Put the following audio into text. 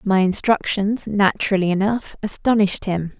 My instructions, naturally enough, astonished him.